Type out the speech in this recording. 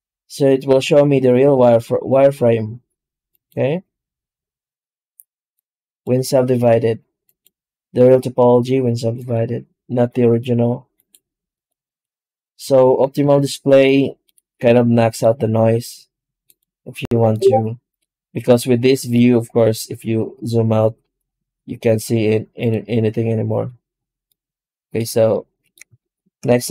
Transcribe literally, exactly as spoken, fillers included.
So it will show me the real wire wireframe. Okay. When subdivided. The real topology when subdivided, not the original. So optimal display kind of knocks out the noise if you want to. Because with this view, of course, if you zoom out, you can't see it, in, anything anymore. Okay, so next